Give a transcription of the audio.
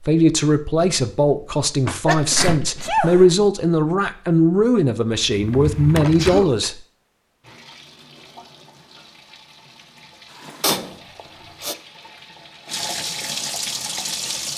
Failure to replace a bolt costing 5 cents may result in the rack and ruin of a machine worth many dollars.